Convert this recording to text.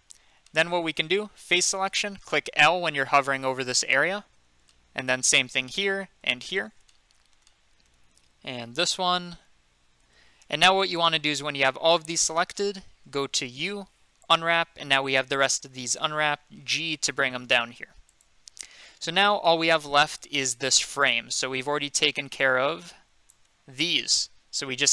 Then what we can do, face selection, click L when you're hovering over this area, and then same thing here and here, and this one. And now what you want to do is when you have all of these selected, go to U, unwrap, and now we have the rest of these unwrapped, G to bring them down here. So now all we have left is this frame. So we've already taken care of these. So we just